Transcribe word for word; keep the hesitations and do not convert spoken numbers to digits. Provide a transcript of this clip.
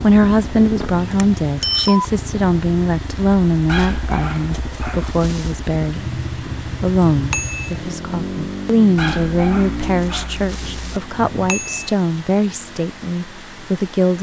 When her husband was brought home dead, she insisted on being left alone in the night by him before he was buried. Alone with his coffin leaned a ring-reparish church of cut white stone, very stately, with a gilded